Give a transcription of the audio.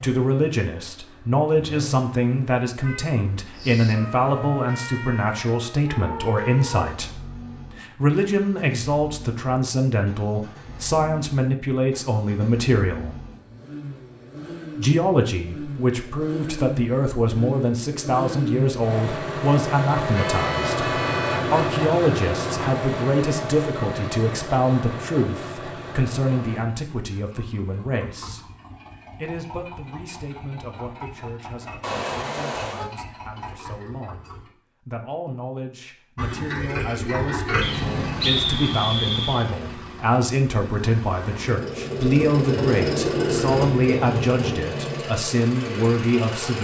To the religionist, knowledge is something that is contained in an infallible and supernatural statement or insight. Religion exalts the transcendental, science manipulates only the material. Geology, which proved that the Earth was more than 6,000 years old, was anathematized. Archaeologists had the greatest difficulty to expound the truth concerning the antiquity of the human race. It is but the restatement of what the Church has uttered so many times and for so long, that all knowledge, material as well as spiritual, is to be found in the Bible, as interpreted by the Church. Leo the Great solemnly adjudged it a sin worthy of severe